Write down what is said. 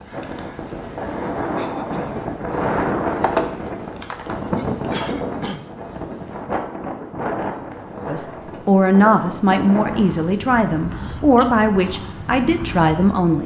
or a novice might more easily try them, or by which I did try them only.